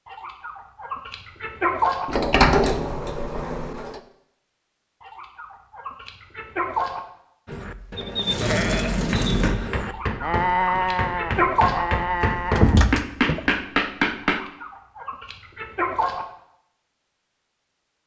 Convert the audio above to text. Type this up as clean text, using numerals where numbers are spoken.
(no speech)